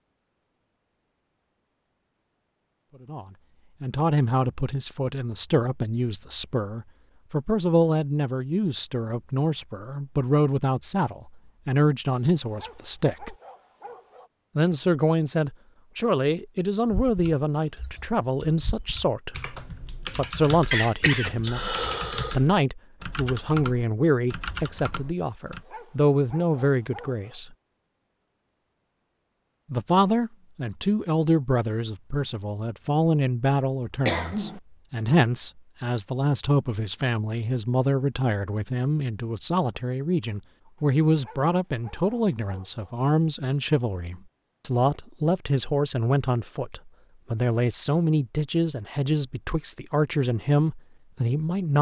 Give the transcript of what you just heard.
put it on, and taught him how to put his foot in the stirrup and use the spur, for Percival had never used stirrup nor spur, but rode without saddle, and urged on his horse with a stick. Then Sir Gawain said, "Surely it is unworthy of a knight to travel in such sort." But Sir Launcelot heeded him not. The knight, who was hungry and weary, accepted the offer, though with no very good grace. The father and 2 elder brothers of Percival had fallen in battle or tournaments, and hence, as the last hope of his family, his mother retired with him into a solitary region, where he was brought up in total ignorance of arms and chivalry. Launcelot left his horse and went on foot, but there lay so many ditches and hedges betwixt the archers and him that he might not